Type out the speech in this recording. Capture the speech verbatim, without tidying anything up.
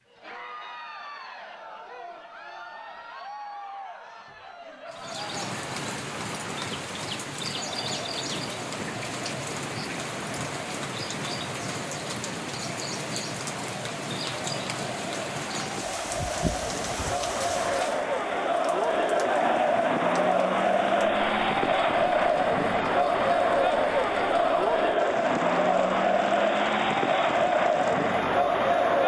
(no speech)